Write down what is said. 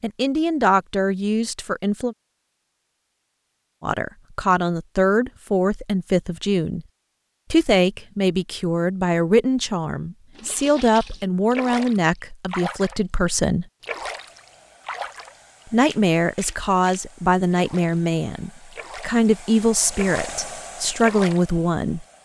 An Indian doctor used for inflammation water, caught on the 3rd, 4th, and 5th of June. Toothache may be cured by a written charm, sealed up and worn around the neck of the afflicted person. Nightmare is caused by the nightmare man, a kind of evil spirit struggling with one.